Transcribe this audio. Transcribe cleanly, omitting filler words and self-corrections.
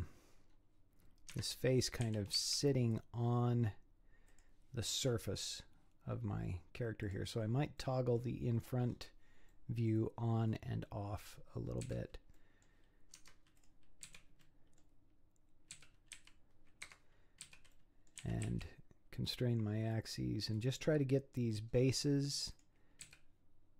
this face kind of sitting on the surface of my character here. So I might toggle the in front view on and off a little bit. And constrain my axes and just try to get these bases